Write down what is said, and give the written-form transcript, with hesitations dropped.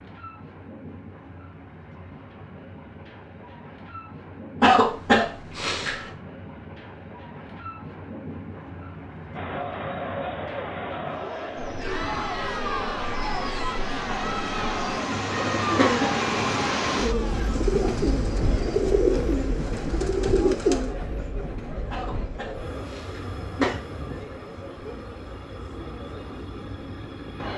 (no speech)